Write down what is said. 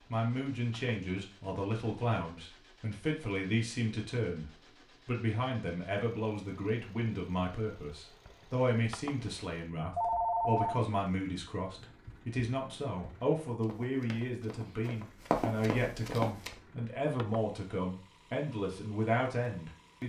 My moods and changes are the little clouds, and fitfully these seem to turn, but behind them ever blows the great wind of my purpose. Though I may seem to slay in wrath, or because my mood is crossed, it is not so. Oh, for the weary years that have been, and are yet to come, and ever more to come, endless and without end.